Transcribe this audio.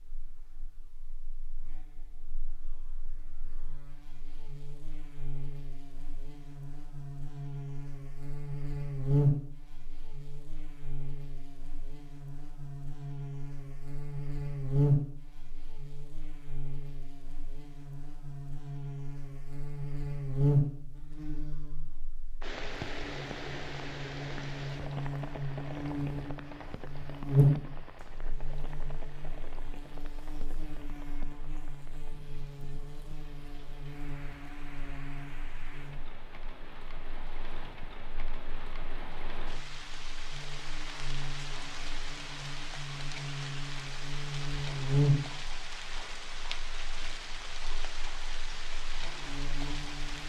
(no speech)